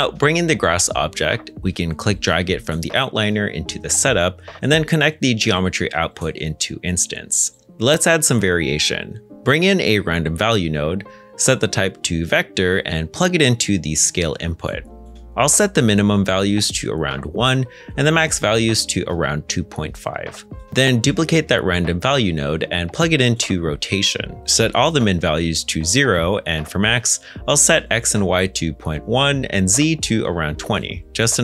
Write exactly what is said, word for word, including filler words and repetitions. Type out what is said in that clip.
Now, bringing the grass object, we can click drag it from the outliner into the setup and then connect the geometry output into instance. Let's add some variation. Bring in a random value node, set the type to vector and plug it into the scale input. I'll set the minimum values to around one and the max values to around two point five. Then duplicate that random value node and plug it into rotation. Set all the min values to zero, and for max, I'll set X and Y to zero point one and Z to around twenty, just